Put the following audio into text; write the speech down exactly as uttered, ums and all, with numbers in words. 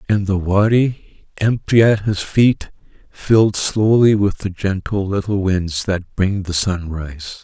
and the wadi, empty at his feet, filled slowly with the gentle little winds that bring the sunrise.